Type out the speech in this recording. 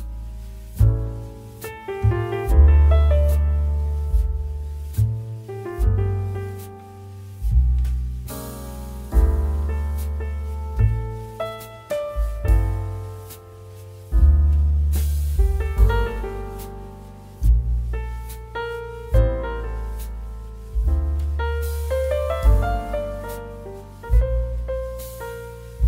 (no speech)